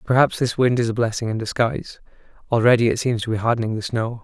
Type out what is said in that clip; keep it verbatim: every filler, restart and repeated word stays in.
Perhaps this wind is a blessing in disguise. Already it seems to be hardening the snow.